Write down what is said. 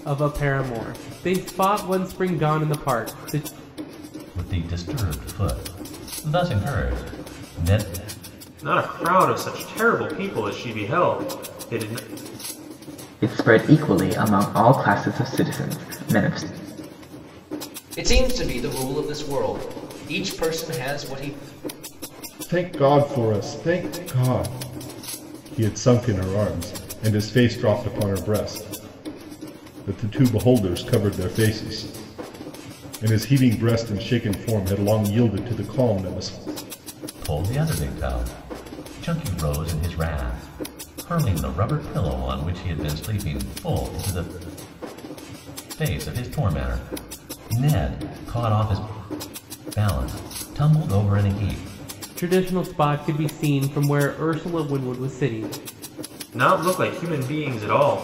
of a paramour. They fought one spring dawn in the park. With the disturbed foot. Thus encouraged, Ned... Not a crowd of such terrible people as she beheld. They did not... It spread equally among all classes of citizens, men of... It seems to be the rule of this world. Each person has what he... Thank God for us, thank God. He had sunk in her arms, and his face dropped upon her breast. But the two beholders covered their faces, and his heaving breast and shaken form had long yielded to the calm that was... Pulled the other big towel. Chunky rose in his wrath, hurling the rubber pillow on which he had been sleeping full into the face of his tormentor. Ned, caught off his balance, tumbled over in a heap. Traditional spot could be seen from where Ursula Winwood was sitting. Not look like human beings at all.